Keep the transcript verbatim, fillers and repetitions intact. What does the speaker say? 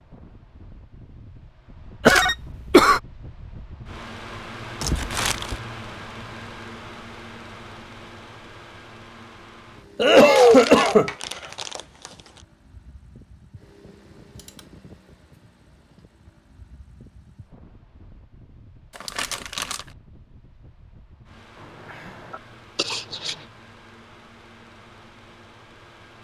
(no speech)